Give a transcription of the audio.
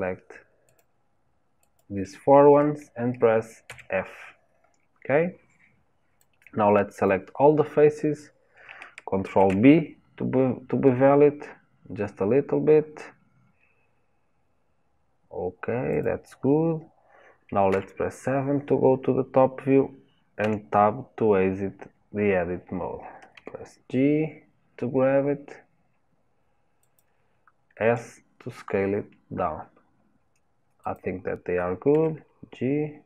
select these 4 ones and press F. Okay, now let's select all the faces, Control B to bevel it just a little bit. Okay, that's good. Now let's press 7 to go to the top view and Tab to exit the edit mode. Press G to grab it, S to scale it down. I think that they are good. G,